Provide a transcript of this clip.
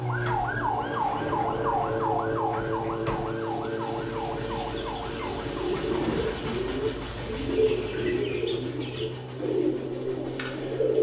(no speech)